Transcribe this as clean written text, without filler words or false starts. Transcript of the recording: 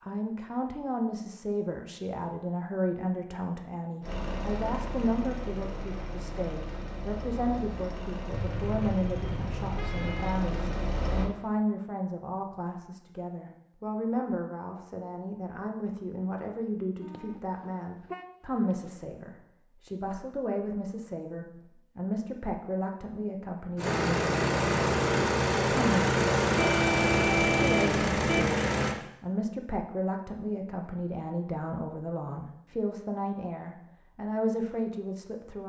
"I'm counting on Mrs. Savor," she added in a hurried undertone to Annie. "I've asked a number of the workpeople to stay, representative workpeople, the foremen in the different shops and their families, and you'll find your friends of all classes together." "Well, remember, Ralph," said Annie, "that I'm with you in whatever you do to defeat that man. Come, Mrs. Savor." She bustled away with Mrs. Savor, and Mr. Peck reluctantly accompanied Annie down over the lawn. "Feels the night air, and I was afraid you would slip through